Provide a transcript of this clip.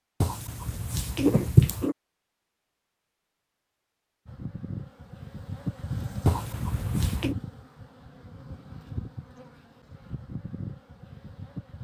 (no speech)